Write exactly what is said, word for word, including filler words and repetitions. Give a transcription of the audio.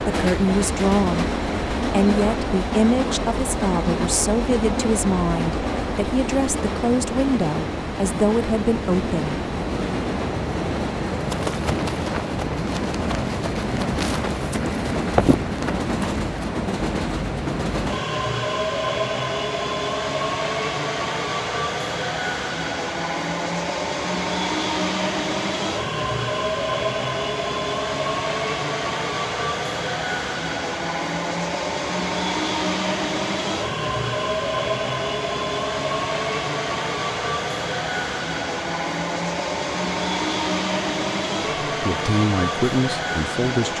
The curtain was drawn, and yet the image of his father was so vivid to his mind that he addressed the closed window as though it had been open. To obtain my acquittance and full discharge.